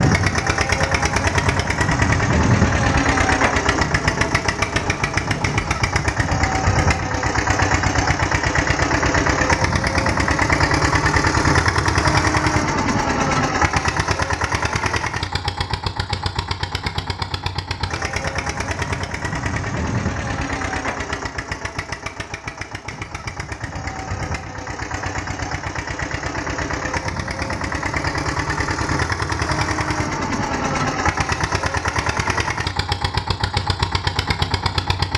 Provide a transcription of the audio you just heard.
(no speech)